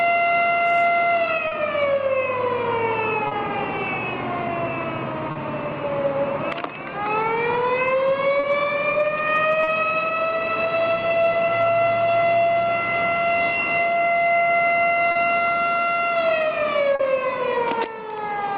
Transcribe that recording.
(no speech)